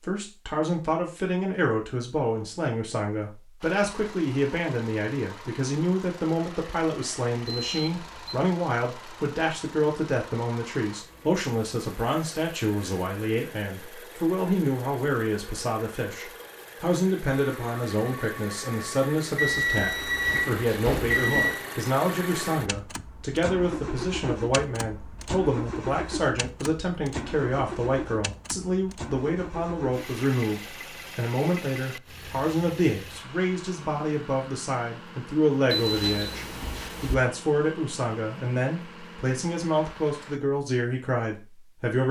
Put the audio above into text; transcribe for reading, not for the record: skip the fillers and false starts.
First, Tarzan thought of fitting an arrow to his bow and slaying Usanga, but as quickly he abandoned the idea, because he knew that the moment the pilot was slain, the machine, running wild, would dash the girl to death among the trees. Motionless as a bronze statue was the wily ape-man, for well he knew how wary is Posada fish. Tarzan depended upon his own quickness and the suddenness of his attack, for he had no bait or hook. His knowledge of Usanga, together with the position of the white man, told him that the black sergeant was attempting to carry off the white girl. Instantly, the weight upon the rope was removed, and a moment later, Tarzan of the Apes raised his body above the side and threw a leg over the edge. He glanced forward at Usanga, and then, placing his mouth close to the girl's ear, he cried, "Have you ever